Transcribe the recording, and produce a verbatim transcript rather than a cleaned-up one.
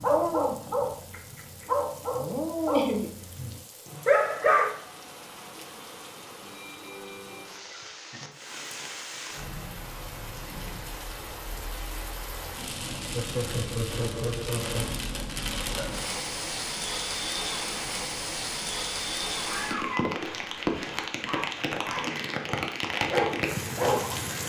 (no speech)